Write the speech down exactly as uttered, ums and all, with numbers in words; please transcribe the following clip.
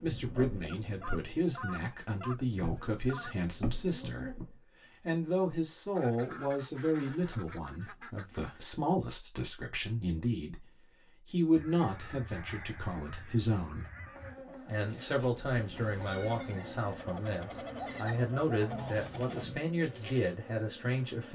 Mister Bridmain had put his neck under the yoke of his handsome sister, and though his soul was a very little one, of the smallest description, indeed, he would not have ventured to call it his own. And several times during my walking south from thence I had noted that what the Spaniards did had a strange affinity